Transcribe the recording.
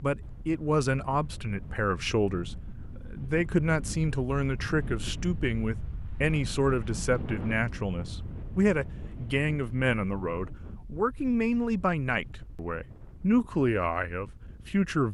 But it was an obstinate pair of shoulders. They could not seem to learn the trick of stooping with any sort of deceptive naturalness. We had a gang of men on the road, working mainly by night, nuclei of future